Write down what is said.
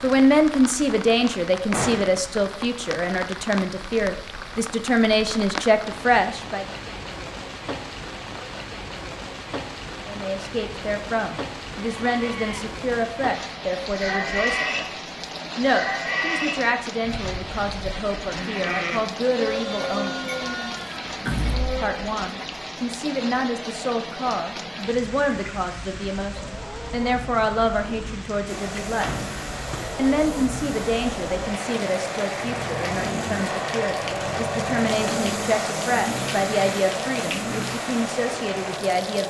For when men conceive a danger, they conceive it as still future and are determined to fear it. This determination is checked afresh by when they escape therefrom. This renders them secure afresh, therefore they rejoice afresh. Note, things which are accidentally the causes of hope or fear are called good or evil only. Part 1. Conceive it not as the sole cause, but as one of the causes of the emotion, and therefore our love or hatred towards it would be less. When men conceive a danger, they conceive it as still future and are determined to fear it. This determination is checked afresh by the idea of freedom, which became associated with the idea of